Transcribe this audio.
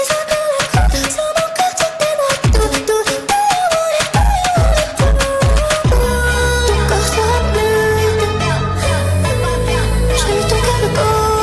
(no speech)